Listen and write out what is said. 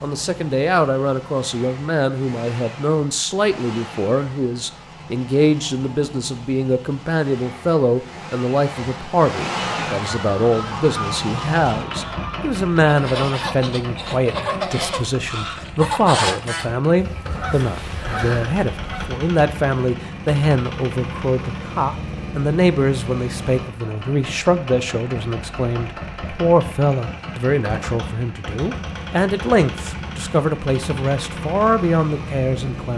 On the second day out, I ran across a young man whom I had known slightly before, who is engaged in the business of being a companionable fellow and the life of the party. That is about all the business he has. He was a man of an unoffending, quiet disposition, the father of a family, but not the head of it, for in that family the hen overcrowed the cock, and the neighbors, when they spake of the notary, shrugged their shoulders and exclaimed, "Poor fellow," very natural for him to do, and at length discovered a place of rest far beyond the cares and clamors